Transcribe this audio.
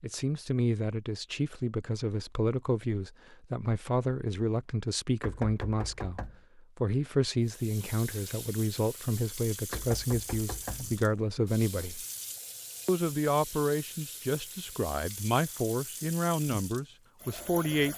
It seems to me that it is chiefly because of his political views that my father is reluctant to speak of going to Moscow, for he foresees the encounters that would result from his way of expressing his views regardless of anybody. Of the operations just described, my force, in round numbers, was 48